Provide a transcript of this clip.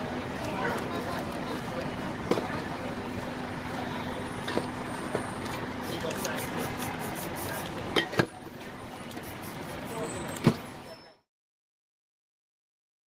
(no speech)